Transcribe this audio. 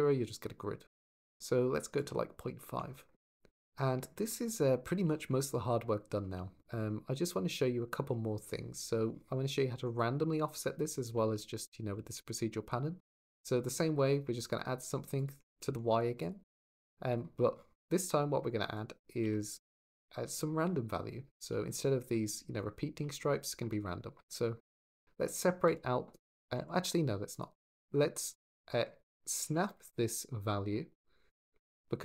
you just get a grid. So let's go to like 0.5. And this is pretty much most of the hard work done now. I just want to show you a couple more things. So I want to show you how to randomly offset this as well as just, with this procedural pattern. So the same way, we're just going to add something to the Y again. But this time what we're going to add is some random value. So instead of these, repeating stripes, it's going to be random. So let's separate out, actually no, let's not. Let's snap this value,